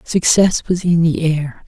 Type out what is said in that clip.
Success was in the air.